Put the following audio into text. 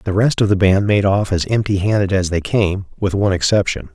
The rest of the band made off as empty-handed as they came, with one exception.